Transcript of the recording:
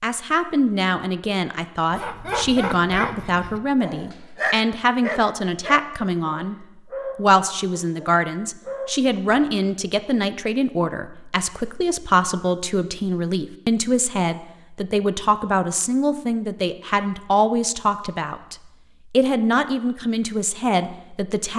As happened now and again, I thought, she had gone out without her remedy, and having felt an attack coming on, whilst she was in the gardens, she had run in to get the nitrate in order as quickly as possible to obtain relief. Into his head that they would talk about a single thing that they hadn't always talked about. It had not even come into his head that the